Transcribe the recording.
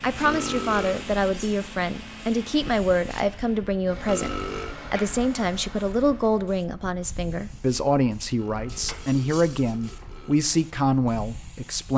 I promised your father that I would be your friend, and to keep my word I have come to bring you a present." At the same time, she put a little gold ring upon his finger. His audience, he writes, and here again we see Conwell explain